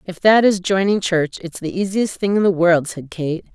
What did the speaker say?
"If that is joining church, it's the easiest thing in the world," said Kate.